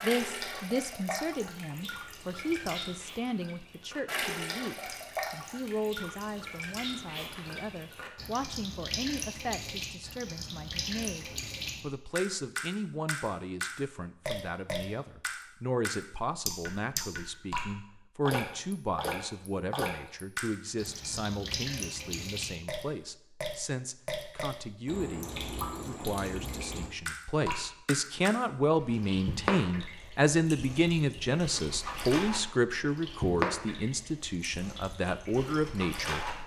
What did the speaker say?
This disconcerted him, for he felt his standing with the church to be weak, and he rolled his eyes from one side to the other, watching for any effect his disturbance might have made. For the place of any one body is different from that of any other, nor is it possible, naturally speaking, for any two bodies of whatever nature to exist simultaneously in the same place, since contiguity requires distinction of place. This cannot well be maintained, as in the beginning of Genesis, Holy Scripture records the institution of that order of nature